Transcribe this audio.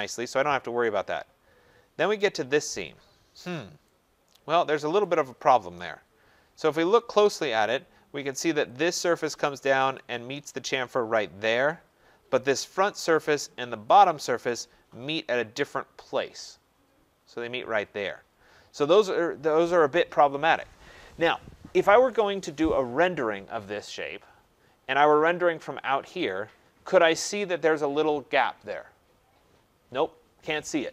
nicely, so I don't have to worry about that. Then we get to this seam. Well, there's a little bit of a problem there. So if we look closely at it, we can see that this surface comes down and meets the chamfer right there, but this front surface and the bottom surface meet at a different place. So they meet right there. So those are a bit problematic. Now, if I were going to do a rendering of this shape, and I were rendering from out here, could I see that there's a little gap there? Nope, can't see it.